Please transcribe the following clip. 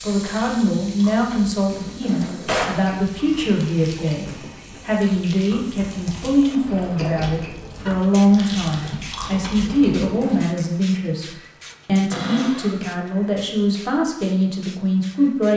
For the Cardinal now consulted him about the future of the affair, having indeed kept him fully informed about it for a long time, as he did of all matters of interest, and to hint to the Cardinal that she was fast getting into the Queen's good graces,